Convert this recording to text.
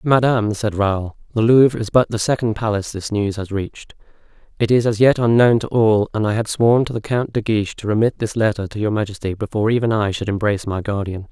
"Madame," said Raoul, "the Louvre is but the second palace this news has reached. It is as yet unknown to all, and I had sworn to the Count de Guiche to remit this letter to your Majesty before even I should embrace my guardian.